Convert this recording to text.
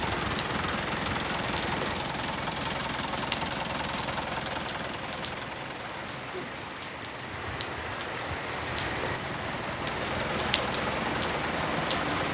(no speech)